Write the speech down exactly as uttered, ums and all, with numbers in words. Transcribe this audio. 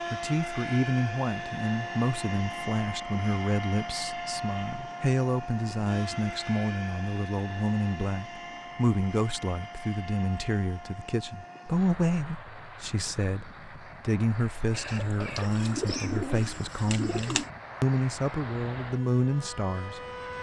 Her teeth were even and white, and most of them flashed when her red lips smiled. Hale opened his eyes next morning on the little old woman in black, moving ghost-like through the dim interior to the kitchen. "Go away," she said, digging her fist into her eyes until her face was calm again. The luminous upper world of the moon and stars